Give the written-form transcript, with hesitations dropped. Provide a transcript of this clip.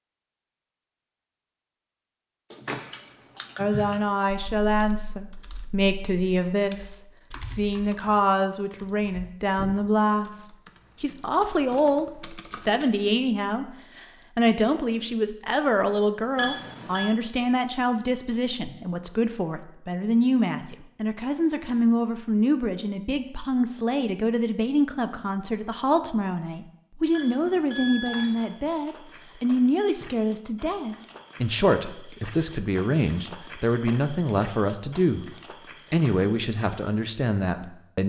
Or thine eye shall answer, make to thee of this, seeing the cause which raineth down the blast. She's awfully old, 70 anyhow, and I don't believe she was ever a little girl. I understand that child's disposition and what's good for it better than you, Matthew. And her cousins are coming over from Newbridge in a big pung sleigh to go to the debating club concert at the hall tomorrow night. We didn't know there was anybody in that bed, and you nearly scared us to death. In short, if this could be arranged, there would be nothing left for us to do. Anyway, we should have to understand that.